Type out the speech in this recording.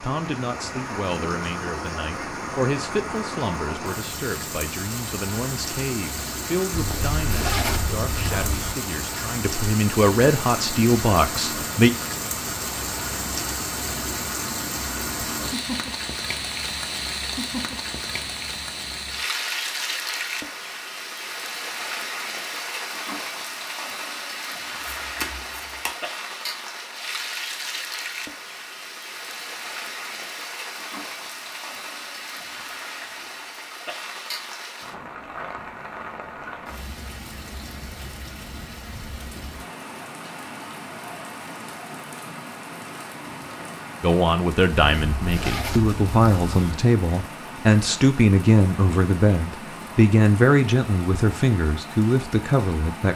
Tom did not sleep well the remainder of the night, for his fitful slumbers were disturbed by dreams of enormous caves, filled with diamonds and dark, shadowy figures trying to put him into a red-hot steel box. Go on with their diamond making. 2 little vials on the table, and stooping again over the bed, began very gently with her fingers to lift the coverlet that